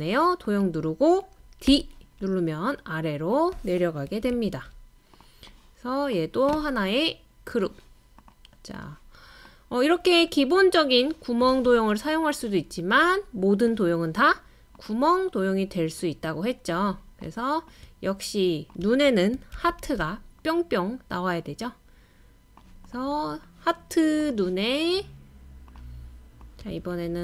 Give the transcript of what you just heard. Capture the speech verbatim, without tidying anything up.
네요. 도형 누르고 D 누르면 아래로 내려가게 됩니다. 그래서 얘도 하나의 그룹. 자, 어, 이렇게 기본적인 구멍 도형을 사용할 수도 있지만 모든 도형은 다 구멍 도형이 될 수 있다고 했죠. 그래서 역시 눈에는 하트가 뿅뿅 나와야 되죠. 그래서 하트 눈에, 자, 이번에는